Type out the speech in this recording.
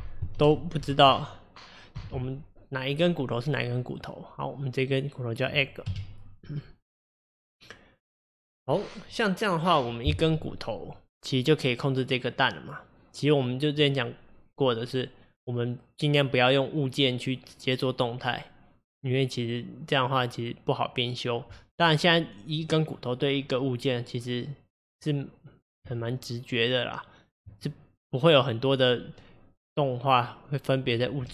都不知道我们哪一根骨头是哪一根骨头。好，我们这根骨头叫 egg。好，像这样的话，我们一根骨头其实就可以控制这个蛋了嘛。其实我们就之前讲过的是，我们尽量不要用物件去直接做动态，因为其实这样的话其实不好编修。当然，现在一根骨头对一个物件其实是蛮直觉的啦，是不会有很多的动画会分别在物